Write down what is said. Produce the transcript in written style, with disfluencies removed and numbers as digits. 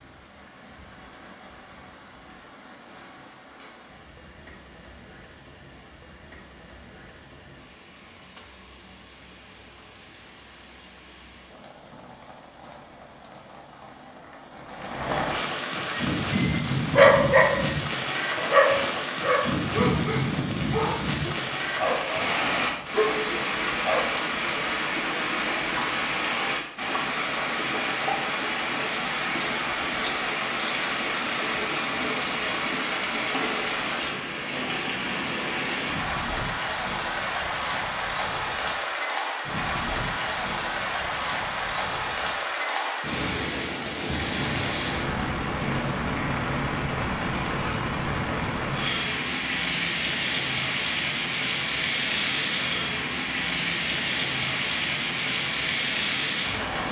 (no speech)